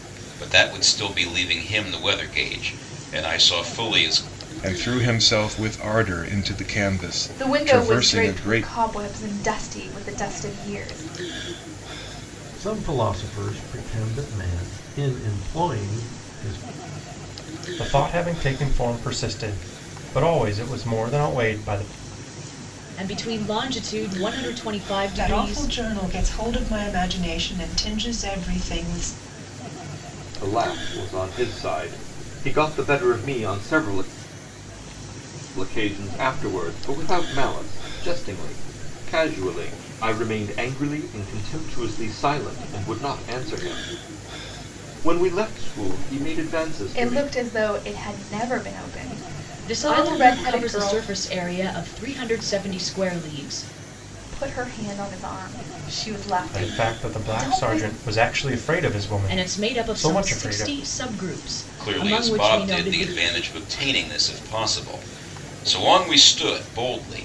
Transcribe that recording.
But that would still be leaving him the weather gauge, and I saw fully as... and threw himself with ardor into the canvas, the window was draped with cobwebs and dusty with the dust of years. Some philosophers pretend that man, in employing his... The thought having taken form persisted, but always it was more than outweighed by the... And between longitude 125 degrees... That awful journal gets hold of my imagination and tinges everything with... The laugh was on his side. He got the better of me on several occasions afterwards, but without malice, jestingly, casually. I remained angrily and contemptuously silent and would not answer him. When we left school, he made advances to me. It looked as though it had never been opened. This island covers a surface area of 370 square leagues. Put her hand on his arm. She was laughing. The fact that the black sergeant was actually afraid of his woman. And it's made up of some 60 subgroups. Clearly, as Bob did, the advantage of obtaining this if possible. So on we stood, boldly,